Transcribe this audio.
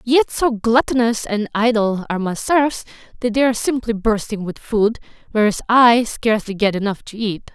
Yet so gluttonous and idle are my serfs that they are simply bursting with food, whereas I scarcely get enough to eat.